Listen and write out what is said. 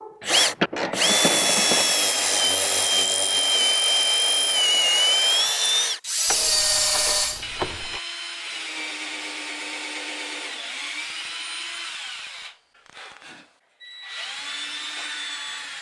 (no speech)